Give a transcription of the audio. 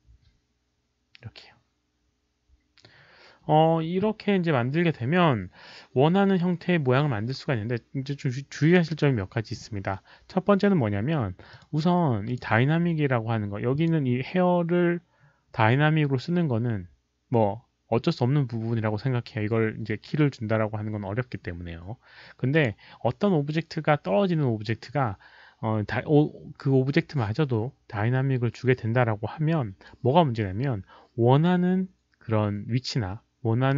이렇게요. 이렇게 이제 만들게 되면 원하는 형태의 모양을 만들 수가 있는데 이제 좀 주의하실 점이 몇 가지 있습니다. 첫 번째는 뭐냐면 우선 이 다이나믹이라고 하는 거, 여기는 이 헤어를 다이나믹으로 쓰는 거는 뭐 어쩔 수 없는 부분이라고 생각해요. 이걸 이제 키를 준다라고 하는 건 어렵기 때문에요. 근데 어떤 오브젝트가 떨어지는 오브젝트가 그 오브젝트마저도 다이나믹을 주게 된다라고 하면 뭐가 문제냐면 원하는 그런 위치나 원하는